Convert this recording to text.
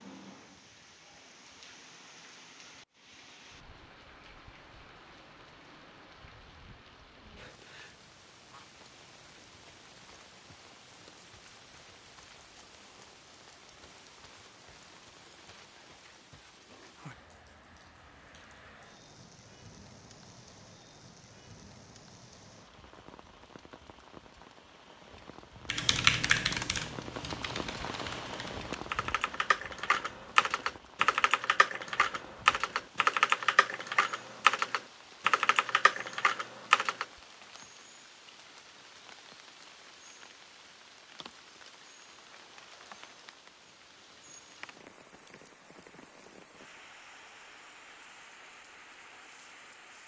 (no speech)